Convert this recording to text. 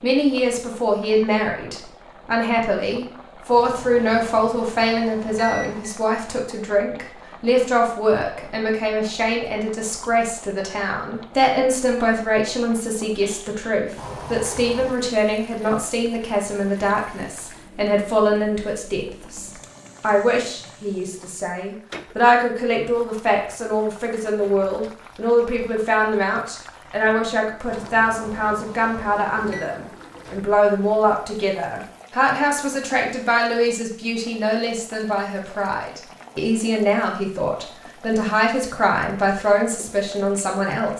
Many years before he had married, unhappily, for through no fault or failing of his own, his wife took to drink, left off work, and became a shame and a disgrace to the town. That instant both Rachel and Sissy guessed the truth, that Stephen returning had not seen the chasm in the darkness, and had fallen into its depths. "I wish," he used to say, "that I could collect all the facts and all the figures in the world, and all the people who found them out, and I wish I could put 1,000 pounds of gunpowder under them, and blow them all up together." Harthouse was attracted by Louisa's beauty no less than by her pride. Easier now, he thought, than to hide his crime by throwing suspicion on someone else.